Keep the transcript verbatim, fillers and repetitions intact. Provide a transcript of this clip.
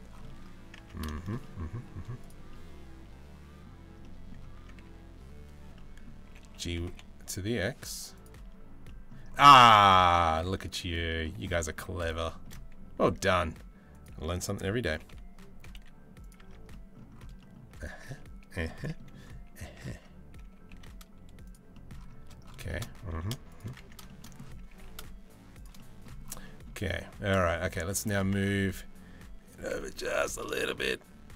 Mhm, mhm, mhm. G to the X. Ah, look at you. You guys are clever. Well done. I learn something every day. Uh-huh, uh-huh, uh-huh. Okay. Mm-hmm. Okay. All right. Okay. Let's now move over just a little bit.